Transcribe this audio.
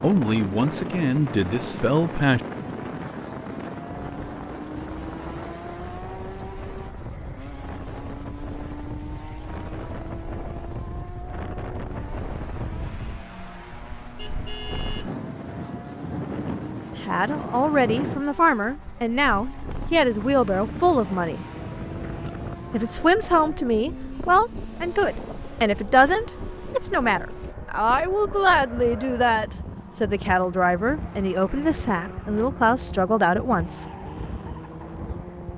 Only once again did this fell passion had already from the farmer, and now he had his wheelbarrow full of money. If it swims home to me, well and good, and if it doesn't, it's no matter. I will gladly do that, said the cattle driver, and he opened the sack, and Little Klaus struggled out at once.